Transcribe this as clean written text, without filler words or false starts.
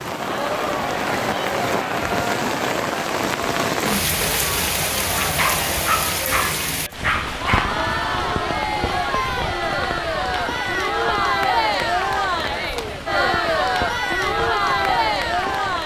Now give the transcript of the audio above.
(no speech)